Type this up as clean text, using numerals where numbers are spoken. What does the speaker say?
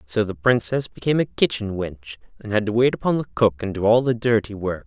So the princess became a kitchen wench, and had to wait upon the cook and do all the dirty work.